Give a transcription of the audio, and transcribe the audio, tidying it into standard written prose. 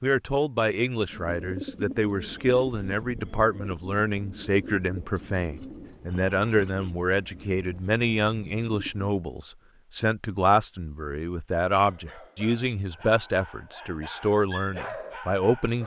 We are told by English writers that they were skilled in every department of learning, sacred and profane, and that under them were educated many young English nobles, sent to Glastonbury with that object, using his best efforts to restore learning by opening